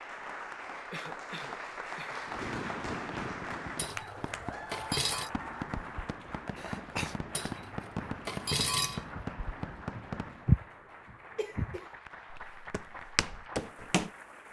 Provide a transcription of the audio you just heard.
(no speech)